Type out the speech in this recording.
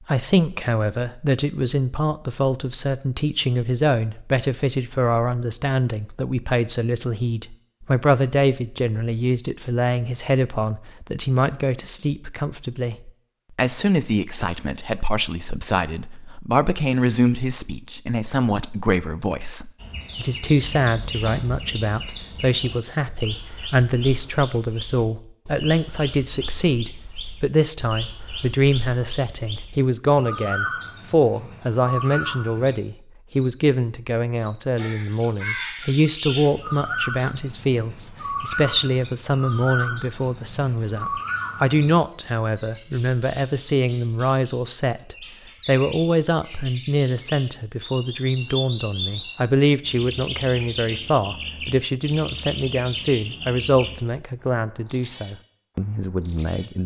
I think, however, that it was in part the fault of certain teaching of his own, better fitted for our understanding, that we paid so little heed. My brother David generally used it for laying his head upon, that he might go to sleep comfortably. As soon as the excitement had partially subsided, Barbicane resumed his speech in a somewhat graver voice. It is too sad to write much about, though she was happy, and the least troubled of us all. At length I did succeed, but this time the dream had a setting. He was gone again, for, as I have mentioned already, he was given to going out early in the mornings. He used to walk much about his fields, especially of a summer morning before the sun was up. I do not, however, remember ever seeing them rise or set. They were always up and near the centre before the dream dawned on me. I believed she would not carry me very far, but if she did not set me down soon, I resolved to make her glad to do so. His wooden leg